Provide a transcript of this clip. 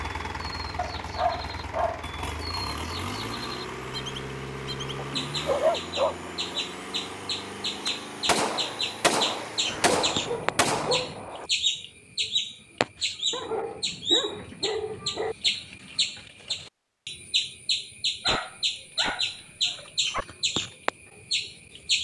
(no speech)